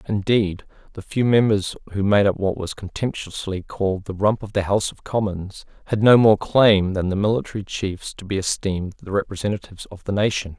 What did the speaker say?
Indeed, the few members who made up what was contemptuously called the rump of the House of Commons had no more claim than the military chiefs to be esteemed the representatives of the nation.